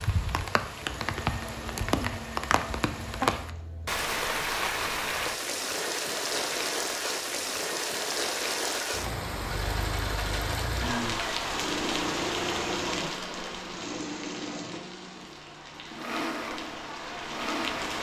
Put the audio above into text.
(no speech)